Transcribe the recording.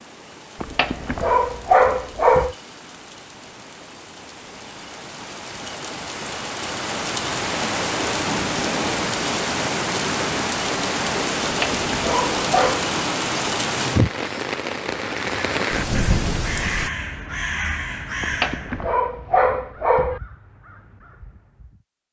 (no speech)